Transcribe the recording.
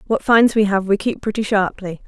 What finds we have we keep pretty sharply.